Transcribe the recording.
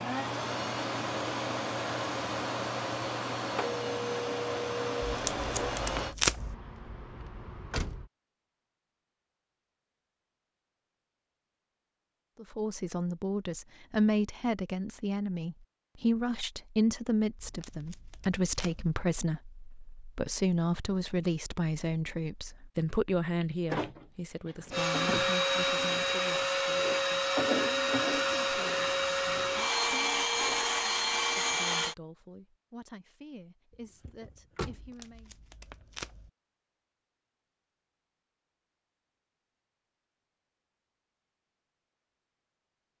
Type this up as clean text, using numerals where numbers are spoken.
The forces on the borders and made head against the enemy. He rushed into the midst of them and was taken prisoner, but soon after was released by his own troops. "Then put your hand here," he said with a smile. "What I fear is that if he remains..."